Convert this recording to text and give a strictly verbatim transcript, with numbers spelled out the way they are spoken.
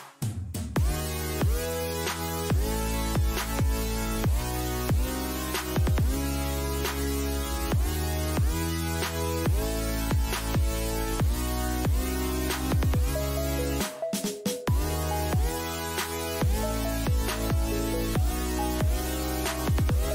(no speech)